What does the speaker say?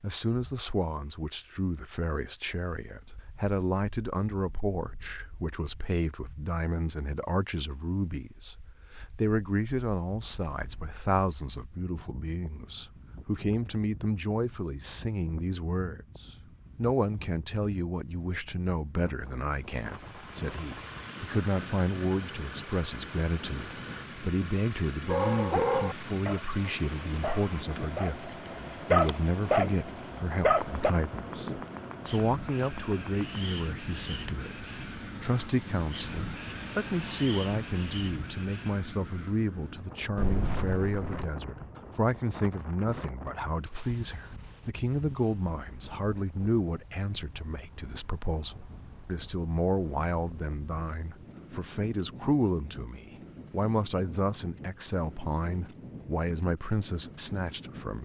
As soon as the swans which drew the Fairy's chariot had alighted under a porch which was paved with diamonds and had arches of rubies, they were greeted on all sides by thousands of beautiful beings, who came to meet them joyfully, singing these words: "No one can tell you what you wish to know better than I can," said he. He could not find words to express his gratitude, but he begged her to believe that he fully appreciated the importance of her gift, and would never forget her help and kindness. So walking up to a great mirror, he said to it: "Trusty counselor, let me see what I can do to make myself agreeable to the charming Fairy of the Desert, for I can think of nothing but how to please her." The King of the Gold Mines hardly knew what answer to make to this proposal. "It is still more wild than thine, for fate is cruel unto me. Why must I thus in exile pine? Why is my princess snatched from me?"